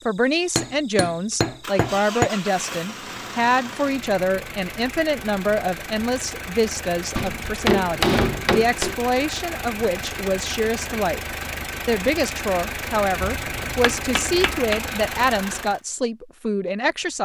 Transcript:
For Bernice and Jones, like Barbara and Destin, had for each other an infinite number of endless vistas of personality, the exploration of which was sheerest delight. Their biggest chore, however, was to see to it that Adams got sleep, food, and exercise.